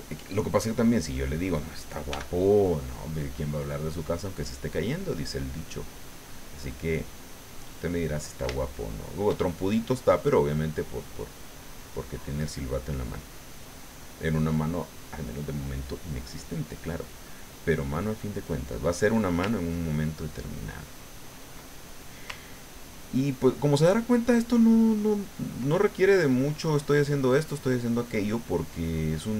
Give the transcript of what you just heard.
Lo que pasa es que también si yo le digo, no, está guapo, no, hombre, ¿quién va a hablar de su casa aunque se esté cayendo? Dice el dicho. Así que usted me dirá si está guapo o no. Luego, trompudito está, pero obviamente porque tiene el silbato en la mano. En una mano, al menos de momento, inexistente, claro. Pero mano a fin de cuentas. Va a ser una mano en un momento determinado. Y pues como se dará cuenta, esto no requiere de mucho, estoy haciendo esto, estoy haciendo aquello, porque es un